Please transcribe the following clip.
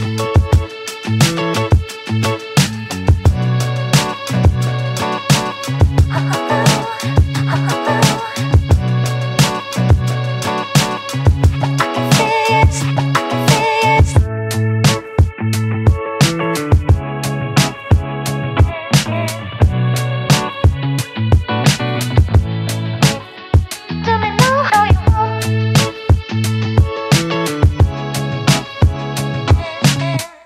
(no speech)